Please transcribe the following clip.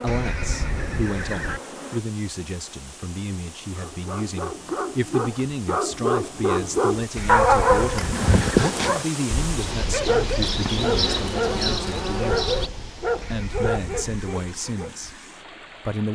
Alas, he went on, with a new suggestion from the image he had been using. If the beginning of strife be as the letting out of water, what shall be the end of that strife whose beginning is the letting out of the water? And man send away sinners. But in the